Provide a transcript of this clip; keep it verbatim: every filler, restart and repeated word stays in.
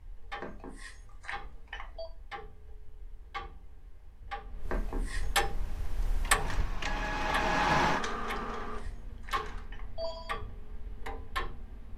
(no speech)